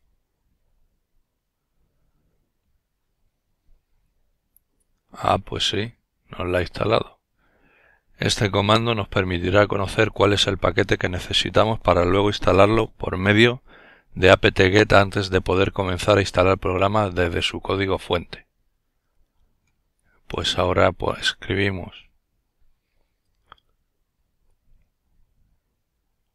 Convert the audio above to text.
Ah, pues sí, nos la ha instalado. Este comando nos permitirá conocer cuál es el paquete que necesitamos para luego instalarlo por medio de apt-get antes de poder comenzar a instalar el programa desde su código fuente. Pues ahora escribimos